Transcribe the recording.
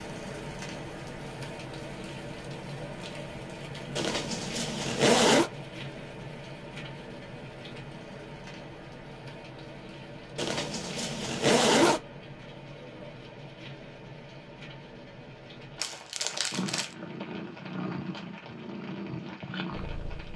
(no speech)